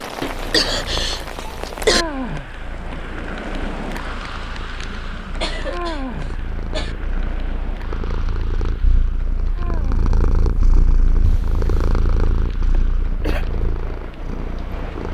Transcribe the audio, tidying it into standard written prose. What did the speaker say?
(no speech)